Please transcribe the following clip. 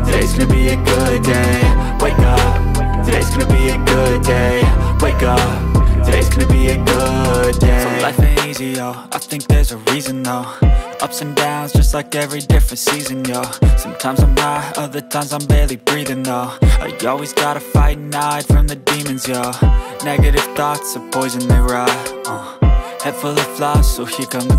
Today's gonna be a good day. Wake up, today's gonna be a good day. Wake up, today's gonna be a good day. So life ain't easy, yo, I think there's a reason though. Ups and downs, just like every different season, yo. Sometimes I'm high, other times I'm barely breathing, though. I always gotta fight and hide from the demons, yo. Negative thoughts are poison, they rot. Head full of flies, so here come the